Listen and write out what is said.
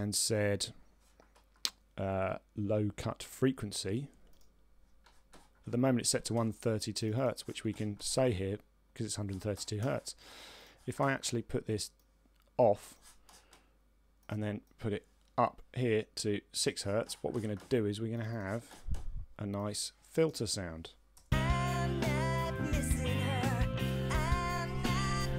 and said low cut frequency. At the moment it's set to 132 Hertz, which we can say here because it's 132 Hertz. If I actually put this off and then put it up here to 6 Hertz, what we're going to do is we're going to have a nice filter sound.